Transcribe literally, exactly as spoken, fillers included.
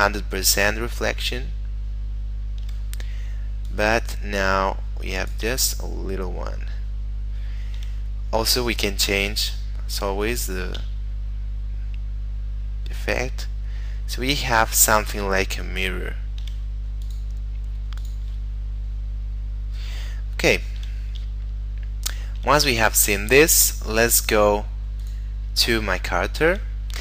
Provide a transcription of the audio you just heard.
one hundred percent reflection, but now we have just a little one. Also we can change as always the effect, so we have something like a mirror. Okay, once we have seen this, let's go to my character